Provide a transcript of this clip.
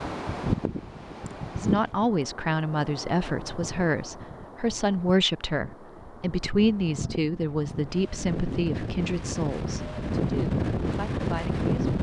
It's not always crown a mother's efforts was hers. Her son worshipped her, and between these two there was the deep sympathy of kindred souls to do by providing